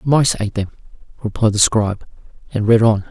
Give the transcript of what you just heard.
Mice ate them, replied the scribe, and read on